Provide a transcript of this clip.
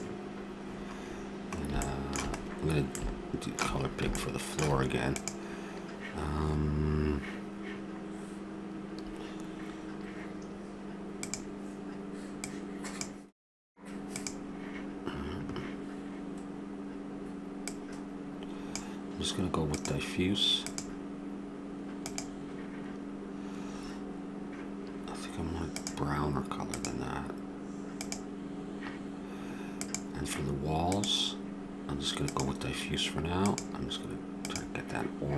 And I'm going to do color pick for the floor again. I'm just going to go with diffuse. I think I'm more browner color than that. And for the walls, I'm just going to go with diffuse for now. I'm just going to try to get that orange.